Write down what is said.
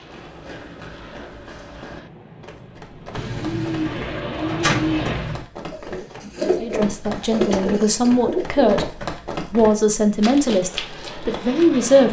I addressed that gently, with a somewhat curt "was a sentimentalist," but very reserved